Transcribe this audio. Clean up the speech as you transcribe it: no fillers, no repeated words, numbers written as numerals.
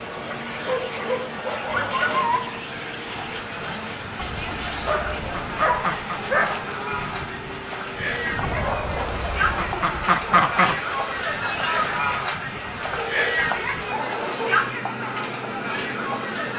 (no speech)